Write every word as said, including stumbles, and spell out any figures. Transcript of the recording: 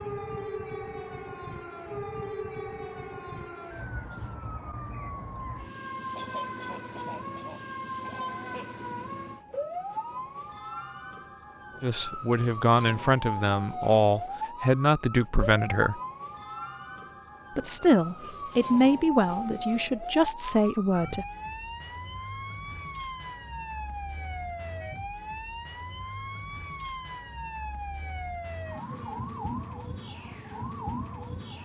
This would have gone in front of them all, had not the Duke prevented her. But still, it may be well that you should just say a word to...